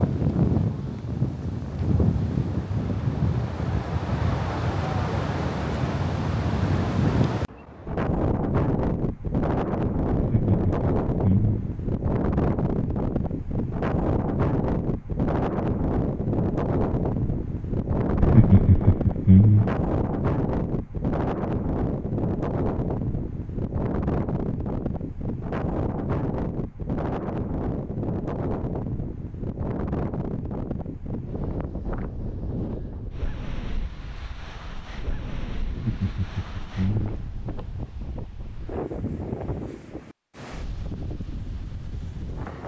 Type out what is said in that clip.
(no speech)